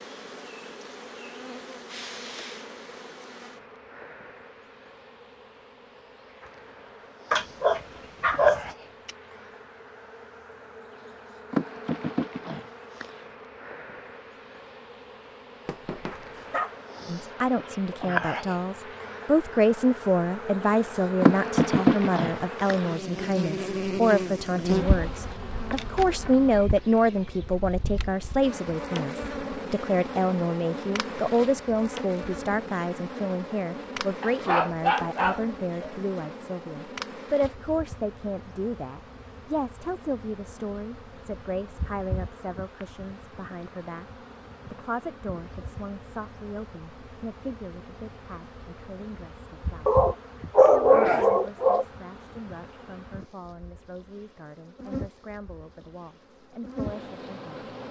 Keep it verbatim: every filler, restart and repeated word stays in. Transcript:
I don't seem to care about dolls. Both Grace and Flora advised Sylvia not to tell her mother of Eleanor's unkindness or of her taunting words. "Of course we know that northern people want to take our slaves away from us," declared Eleanor Mayhew, the oldest girl in school whose dark eyes and flowing hair were greatly admired by auburn-haired, blue-eyed Sylvia. "But of course they can't do that." "Yes, tell Sylvia the story," said Grace, piling up several cushions behind her back. The closet door had swung softly open, and a figure with a big hat and curling dress stepped out. Sylvia remembered so scratched and rough from her fall in Miss Rosalie's garden and her scramble over the wall, and Flora shook her head.